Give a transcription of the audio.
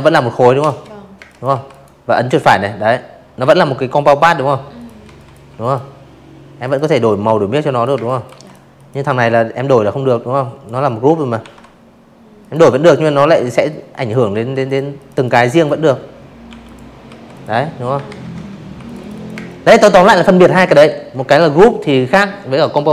Vẫn là một khối đúng không? Vâng. Đúng không? Và ấn chuột phải này, đấy. Nó vẫn là một cái compound pad đúng không? Đúng không? Em vẫn có thể đổi màu đổi miếc cho nó được đúng không? Nhưng thằng này là em đổi là không được đúng không? Nó là một group rồi mà. Em đổi vẫn được nhưng mà nó lại sẽ ảnh hưởng đến từng cái riêng vẫn được. Đấy, đúng không? Đấy, tóm lại là phân biệt hai cái đấy. Một cái là group thì khác với cả compound